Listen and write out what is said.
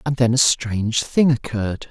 And then a strange thing occurred.